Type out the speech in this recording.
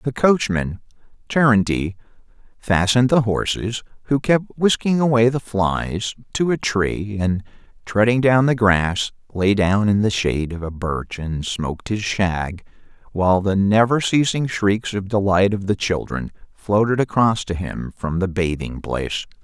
The coachman, Terenty, fastened the horses, who kept whisking away the flies, to a tree, and, treading down the grass, lay down in the shade of a birch and smoked his shag, while the never-ceasing shrieks of delight of the children floated across to him from the bathing-place.